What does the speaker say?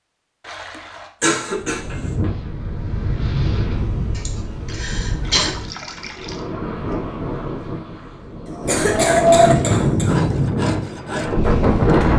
(no speech)